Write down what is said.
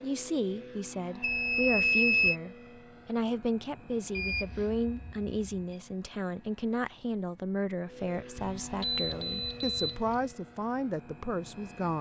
"You see," he said, "we are few here, and I have been kept busy with a brewing uneasiness in town and cannot handle the murder affair satisfactorily." He was surprised to find that the purse was gone.